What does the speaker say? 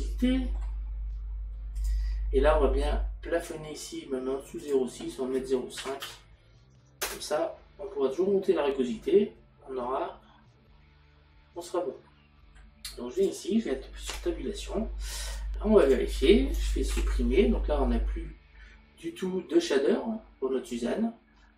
Et là, on va bien plafonner ici, maintenant sous 0,6, on va mettre 0,5. Comme ça, on pourra toujours monter la rugosité. On sera bon. Donc je viens ici, je vais être sur tabulation. Là, on va vérifier. Je fais supprimer. Donc là, on n'a plus du tout de shader pour notre Suzanne.